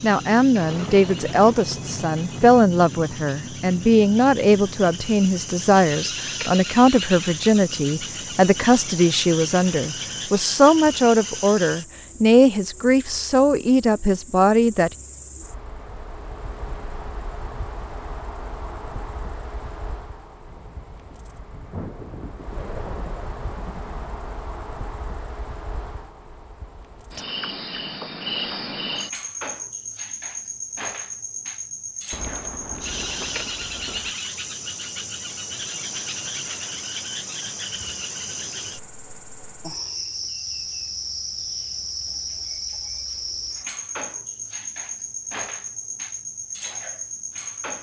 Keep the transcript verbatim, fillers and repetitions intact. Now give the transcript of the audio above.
Now Amnon, David's eldest son, fell in love with her, and being not able to obtain his desires on account of her virginity and the custody she was under, was so much out of order, nay, his grief so eat up his body that